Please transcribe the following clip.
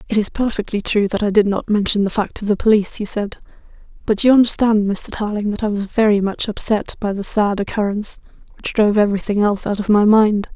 "It is perfectly true that I did not mention the fact to the police," he said. "But you understand, Mr. Tarling, that I was very much upset by the sad occurrence, which drove everything else out of my mind.